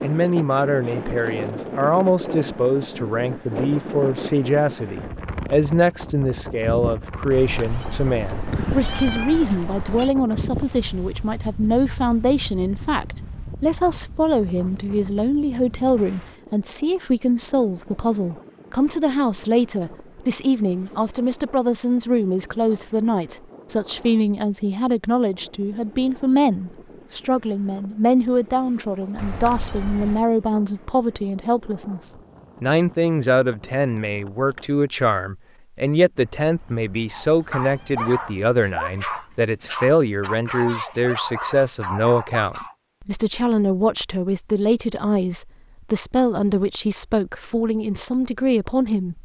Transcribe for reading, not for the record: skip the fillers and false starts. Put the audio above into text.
and many modern apiarians are almost disposed to rank the bee for sagacity as next in the scale of creation to man. Risk his reason by dwelling on a supposition which might have no foundation in fact. Let us follow him to his lonely hotel room and see if we can solve the puzzle. Come to the house later, this evening, after Mr. Brotherson's room is closed for the night. Such feeling as he had acknowledged to had been for men, struggling men who were downtrodden and gasping in the narrow bounds of poverty and helplessness. 9 things out of 10 may work to a charm, and yet the 10th may be so connected with the other 9 that its failure renders their success of no account. Mr. Challoner watched her with dilated eyes, the spell under which she spoke falling in some degree upon him.